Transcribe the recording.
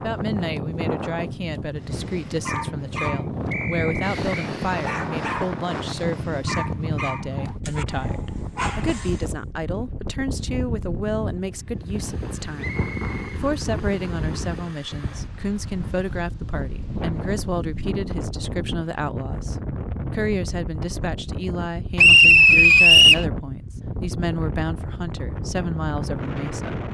About midnight, we made a dry camp at a discreet distance from the trail, where, without building a fire, we made a cold lunch served for our second meal that day, and retired. A good bee does not idle, but turns to with a will and makes good use of its time. Before separating on our several missions, Coonskin photographed the party, and Griswold repeated his description of the outlaws. Couriers had been dispatched to Ely, Hamilton, Eureka, and other points. These men were bound for Hunter, 7 miles over the mesa.